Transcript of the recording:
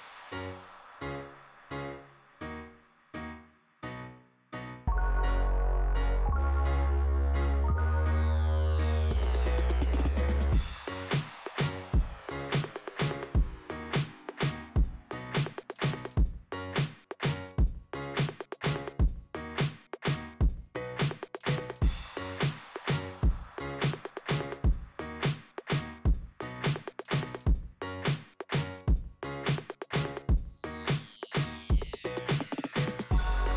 (no speech)